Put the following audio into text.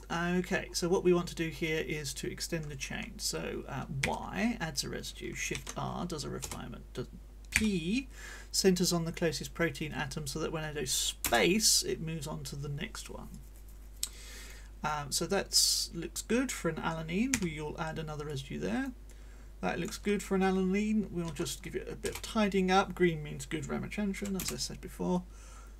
Okay, so what we want to do here is to extend the chain. So Y adds a residue, Shift R does a refinement, P centers on the closest protein atom so that when I do space it moves on to the next one. So that looks good for an alanine. We'll add another residue there. That looks good for an alanine. We'll just give it a bit of tidying up. Green means good Ramachandran, as I said before.